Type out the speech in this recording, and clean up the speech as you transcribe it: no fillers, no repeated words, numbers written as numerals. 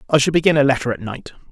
I should begin a letter at night.